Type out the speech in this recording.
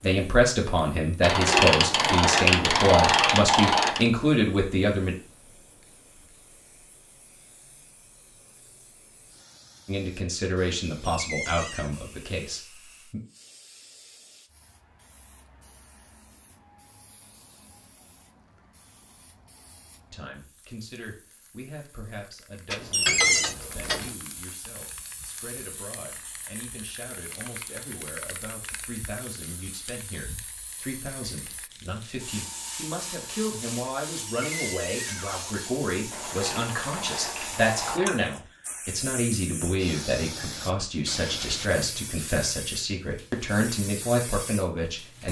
They impressed upon him that his clothes, being stained with blood, must be included with the other into consideration the possible outcome of the case. Consider, we have perhaps a dozen cases that you, yourself, spread it abroad, and even shouted almost everywhere about the 3,000 you'd spent here. 3,000, not 50. He must have killed him while I was running away and while Grigori was unconscious. That's clear now. It's not easy to believe that it could cost you such distress to confess such a secret. Return to Nikolai Parfenovich and